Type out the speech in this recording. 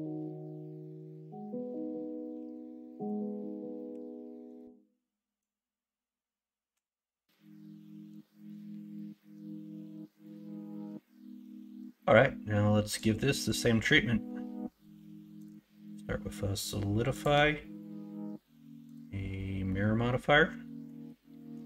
Alright, now let's give this the same treatment. Start with a solidify, a mirror modifier.